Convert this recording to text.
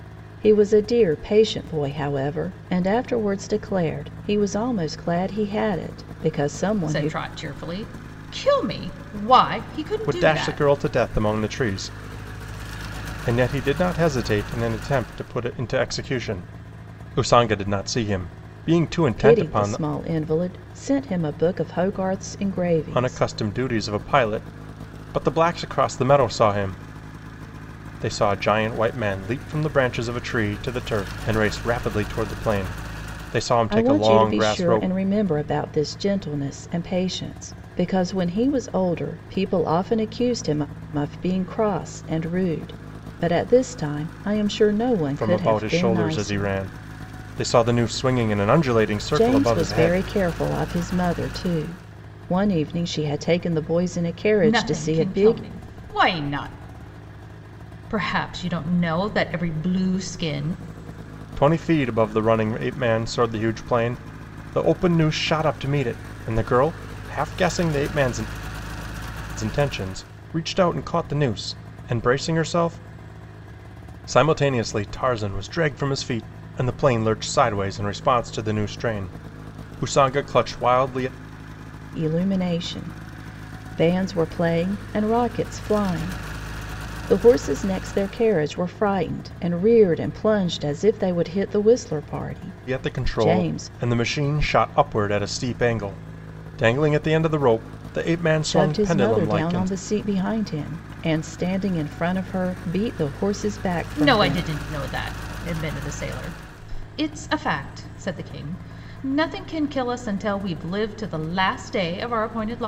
He was a dear, patient boy, however, and afterwards declared he was almost glad he had it, because someone said Trot cheerfully, "Kill me? Why, he couldn't do that." Would dash the girl to death among the trees. And yet he did not hesitate in an attempt to put it into execution. Usanga did not see him, being too intent upon the small invalid sent him a book of Hogarth's engravings, unaccustomed duties of a pilot, but the blacks across the meadow saw him. They saw a giant white man leap from the branches of a tree to the turf and race rapidly toward the plain. They saw him take a long grass rope. I want you to be sure and remember about this gentleness and patience, because when he was older, people often accused him of being cross and rude. But at this time, I am sure no one could have been nicer. From about his shoulders as he ran, they saw the noose swinging in an undulating circle above his head. James was very careful of his mother, too. One evening, she had taken the boys in a carriage to see a big... Why not? Perhaps you don't know that every blue skin... 20 feet above the running ape-man soared the huge plane. The open noose shot up to meet it, and the girl, half guessing the ape-man's intentions, reached out and caught the noose, and bracing herself... Simultaneously, Tarzan was dragged from his feet, and the plane lurched sideways in response to the noose strain. Usanga clutched wildly at illumination. Bands were playing, and rockets flying. The horses next their carriage were frightened and reared and plunged as if they would hit the Whistler party. At the control, James, and the machine shot upward at a steep angle. Dangling at the end of the rope, the ape-man swung pendulum-like. Shoved his mother down on the seat behind him, and standing in front of her, beat the horses back from No, him. I didn't know that, admitted the sailor. It's a fact, said the king. Nothing can kill us until we've lived to the last day of our appointed life.